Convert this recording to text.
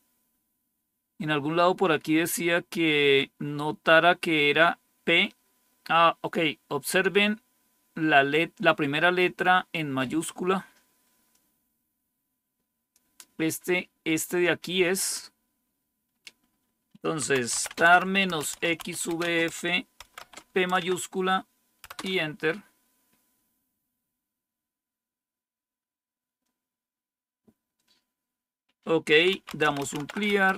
En algún lado por aquí decía que notara que era P. Ok, observen la primera letra en mayúscula. Este de aquí es. Entonces, tar menos x sube f, P mayúscula y enter. Ok, damos un clear.